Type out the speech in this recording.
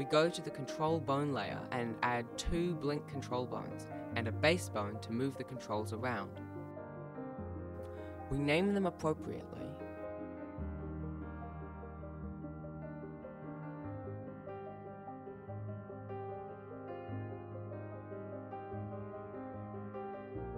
We go to the control bone layer and add 2 blink control bones and a base bone to move the controls around. We name them appropriately.